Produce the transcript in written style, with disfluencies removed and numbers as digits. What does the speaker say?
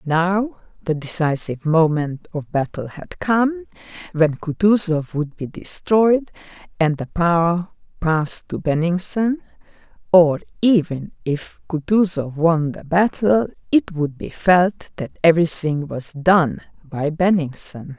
Now, the decisive moment of battle had come, when Kutuzov would be destroyed and the power passed to Bennigsen, or even if Kutuzov won the battle, it would be felt that everything was done by Bennigsen.